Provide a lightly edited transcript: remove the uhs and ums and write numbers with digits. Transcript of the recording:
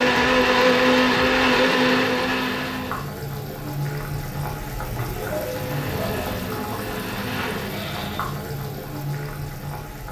(no speech)